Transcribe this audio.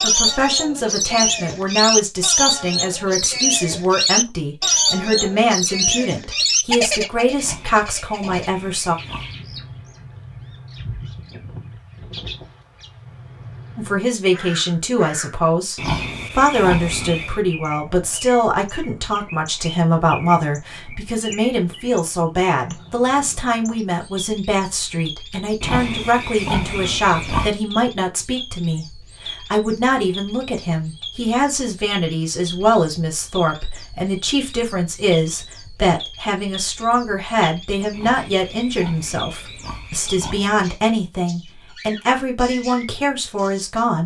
Her professions of attachment were now as disgusting as her excuses were empty, and her demands impudent. He is the greatest coxcomb I ever saw. For his vacation too, I suppose. Father understood pretty well, but still I couldn't talk much to him about Mother, because it made him feel so bad. The last time we met was in Bath Street, and I turned directly into a shop that he might not speak to me. I would not even look at him. He has his vanities as well as Miss Thorpe, and the chief difference is that, having a stronger head, they have not yet injured himself. This is beyond anything, and everybody one cares for is gone.